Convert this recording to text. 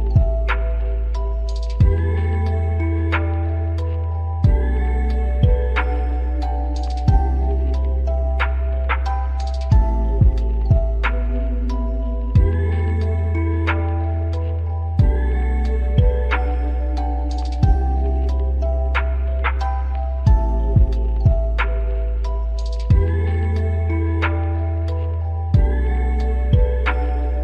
(no speech)